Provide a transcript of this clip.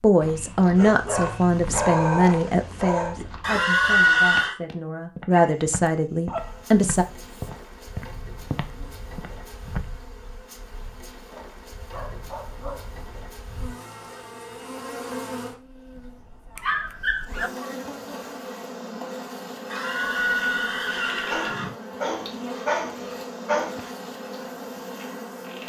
Boys are not so fond of spending money at fairs. I can tell you that, said Nora, rather decidedly. And besides...